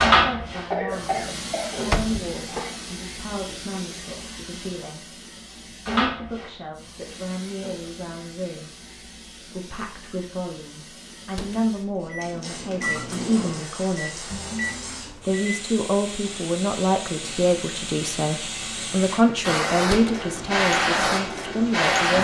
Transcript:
Piled manuscripts to the ceiling. Beneath the bookshelves that ran nearly round the room were packed with volumes, and a number more lay on the table and even in the corners. Though these two old people were not likely to be able to do so. On the contrary, their ludicrous tales would tend to stimulate the